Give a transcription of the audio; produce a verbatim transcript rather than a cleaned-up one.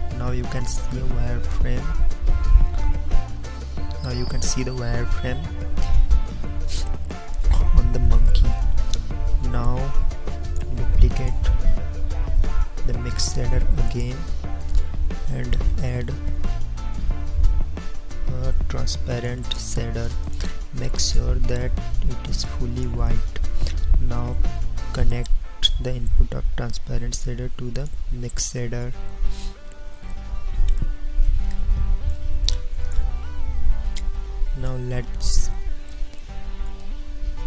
Now you can see a wireframe. Now you can see the wireframe on the monkey. Now duplicate the mix shader again and add a transparent shader. Make sure that it is fully white. Now connect the input of transparent shader to the mix shader. Now let's